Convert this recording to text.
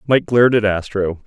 Mike glared at Astro.